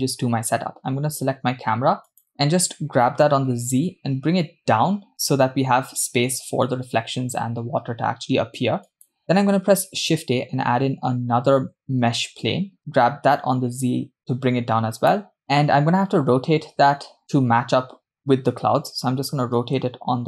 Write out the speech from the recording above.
just do my setup. I'm going to select my camera and just grab that on the Z and bring it down so that we have space for the reflections and the water to actually appear. Then I'm going to press Shift A and add in another mesh plane. Grab that on the Z to bring it down as well. And I'm going to have to rotate that to match up with the clouds. So I'm just going to rotate it on